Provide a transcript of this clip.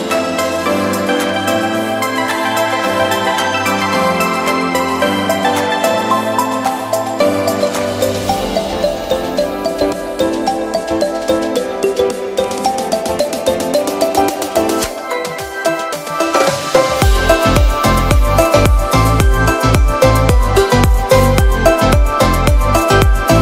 (no speech)